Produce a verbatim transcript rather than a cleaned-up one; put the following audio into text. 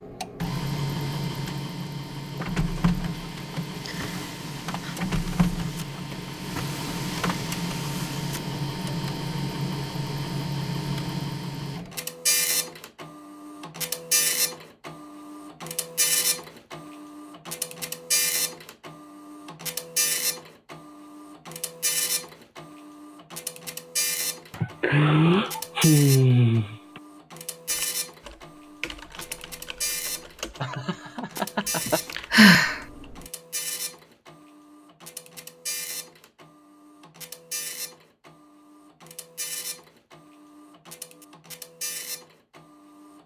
Hmm.